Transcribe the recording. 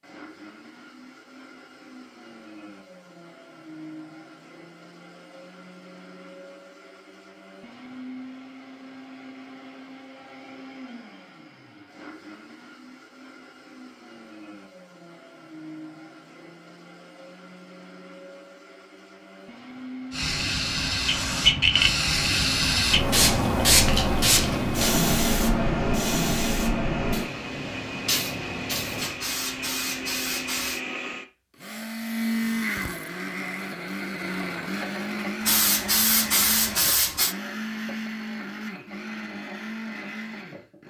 (no speech)